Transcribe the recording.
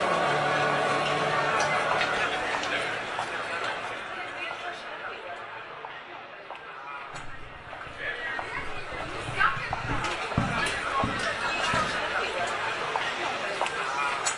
(no speech)